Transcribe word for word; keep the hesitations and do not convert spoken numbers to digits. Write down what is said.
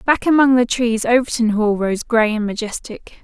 Back among the trees, Overton Hall rose grey and majestic.